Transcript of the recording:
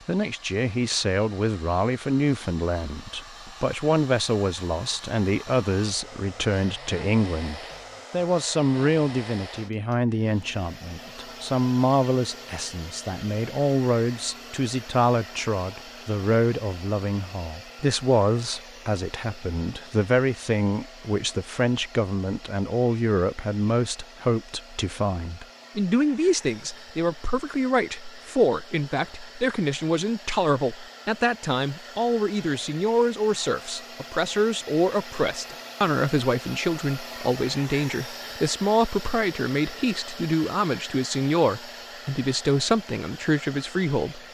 The next year he sailed with Raleigh for Newfoundland, but one vessel was lost and the others returned to England. There was some real divinity behind the enchantment, some marvelous essence that made all roads Tusitala trod the road of loving heart. This was, as it happened, the very thing which the French government and all Europe had most hoped to find. In doing these things, they were perfectly right, for, in fact, their condition was intolerable. At that time, all were either seigneurs or serfs, oppressors or oppressed. The honor of his wife and children always in danger. The small proprietor made haste to do homage to his seigneur, and to bestow something on the church of his freehold.